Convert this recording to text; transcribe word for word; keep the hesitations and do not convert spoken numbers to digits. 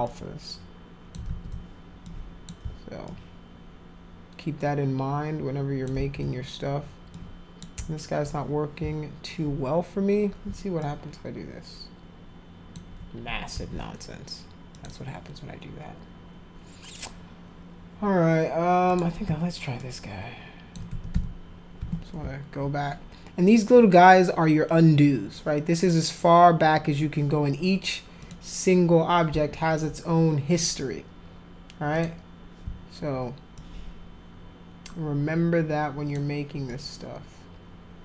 office. So keep that in mind whenever you're making your stuff. This guy's not working too well for me. Let's see what happens if I do this. Massive nonsense. That's what happens when I do that. All right, um, I think uh, let's try this guy. Just want to go back. And these little guys are your undos, right? This is as far back as you can go, and each single object has its own history. All right, so remember that when you're making this stuff.